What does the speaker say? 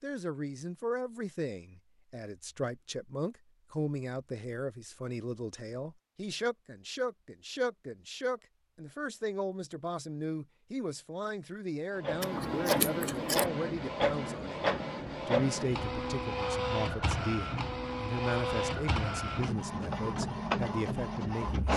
"There's a reason for everything," added Striped Chipmunk, combing out the hair of his funny little tail. He shook and shook and shook and shook, and the first thing old Mr. Possum knew, he was flying through the air down to where the others were all ready to pounce on him. To restate the particulars of Moffett's deal, and her manifest ignorance of business methods had the effect of making